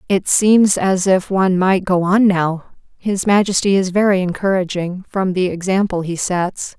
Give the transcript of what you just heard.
It seems as if one might go on now. His Majesty is very encouraging from the example he sets.